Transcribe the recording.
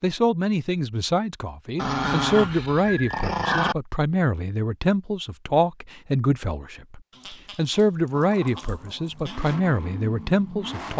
They sold many things besides coffee, and served a variety of purposes, but primarily they were temples of talk and good fellowship.